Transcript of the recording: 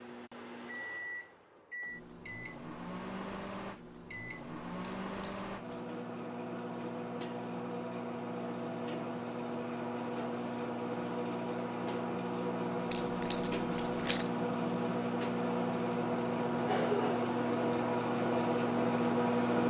(no speech)